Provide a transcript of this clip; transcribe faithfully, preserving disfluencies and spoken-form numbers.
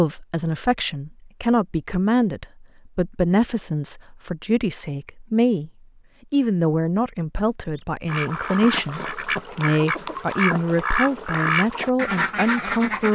Love as an affection cannot be commanded, but beneficence for duty's sake may, even though we are not impelled to it by any inclination, nay, are even repelled by a natural and unconquerable